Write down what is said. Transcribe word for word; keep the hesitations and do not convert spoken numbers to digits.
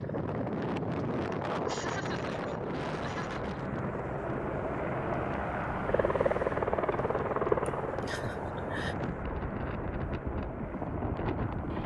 (no speech)